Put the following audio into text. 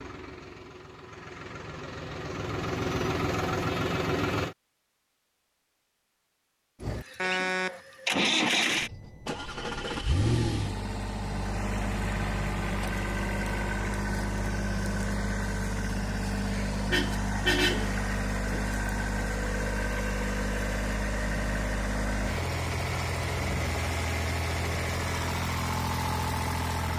(no speech)